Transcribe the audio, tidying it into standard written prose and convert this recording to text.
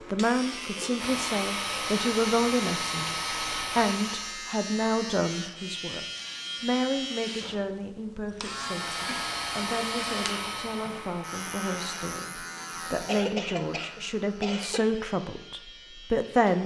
The man could simply say that it was only a messenger, and had now done his work. Mary made the journey in perfect safety, and then was able to tell her father the whole story, that Lady George should have been so troubled. But then